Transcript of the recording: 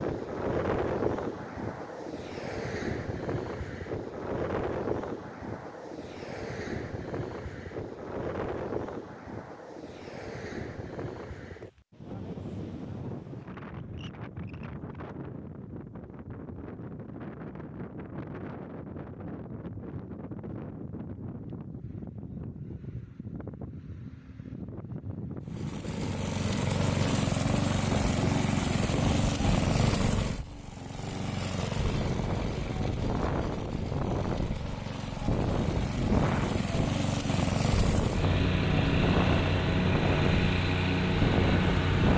(no speech)